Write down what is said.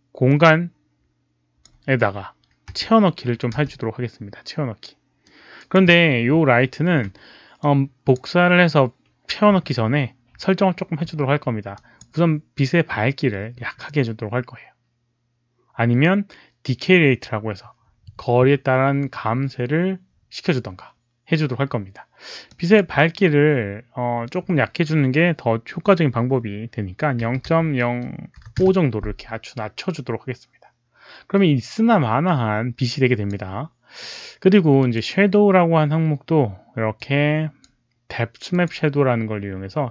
공간에다가 채워넣기를 좀 해주도록 하겠습니다. 채워넣기. 그런데 이 라이트는 복사를 해서 채워넣기 전에 설정을 조금 해주도록 할 겁니다. 우선 빛의 밝기를 약하게 해주도록 할 거예요. 아니면 디케이 레이트라고 해서 거리에 따른 감쇄를 시켜주던가 해주도록 할 겁니다. 빛의 밝기를 조금 약해주는 게 더 효과적인 방법이 되니까 0.05 정도를 이렇게 낮춰주도록 하겠습니다. 그러면 있으나 마나한 빛이 되게 됩니다. 그리고 이제 섀도우라고 한 항목도 이렇게 뎁스맵 섀도우라는 걸 이용해서